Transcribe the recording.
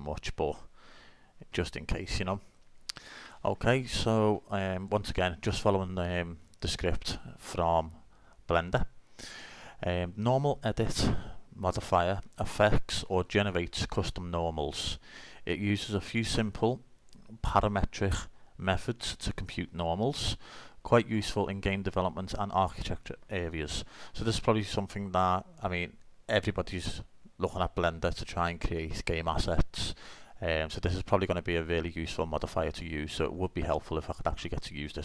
much, but just in case, you know. Okay, so once again, just following the script from Blender. Normal edit modifier affects or generates custom normals. It uses a few simple parametric methods to compute normals, quite useful in game development and architecture areas. So this is probably something that, I mean, everybody's looking at Blender to try and create game assets. So this is probably going to be a really useful modifier to use, so it would be helpful if I could actually get to use this